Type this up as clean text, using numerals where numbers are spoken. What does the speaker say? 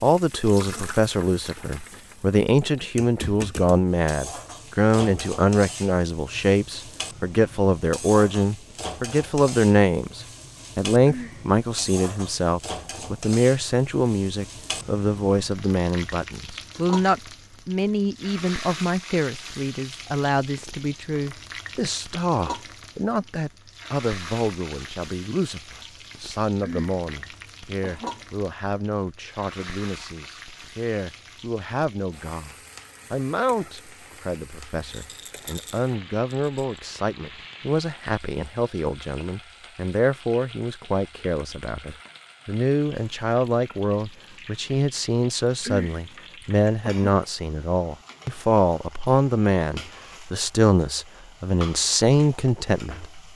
All the tools of Professor Lucifer were the ancient human tools gone mad, grown into unrecognizable shapes, forgetful of their origin, forgetful of their names. At length, Michael seated himself with the mere sensual music of the voice of the man in buttons. Will not many even of my fairest readers allow this to be true? This star, not that other vulgar one, shall be Lucifer, the son of the morning. Here we will have no chartered lunacies. Here we will have no God. I mount, cried the professor, in ungovernable excitement. He was a happy and healthy old gentleman, and therefore he was quite careless about it. The new and childlike world which he had seen so suddenly, men had not seen at all. Fall upon the man the stillness of an insane contentment.